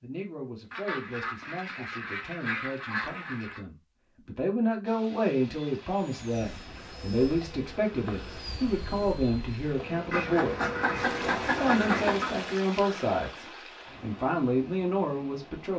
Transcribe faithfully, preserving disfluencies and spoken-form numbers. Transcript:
The Negro was afraid lest his master should return and catch him talking with them. But they would not go away until he had promised that, when they least expected it, he would call them to hear a capital voice. He found unsatisfactory on both sides, and finally Leonora was betrothed.